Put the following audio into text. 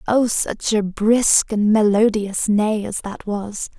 Oh, such a brisk and melodious neigh as that was!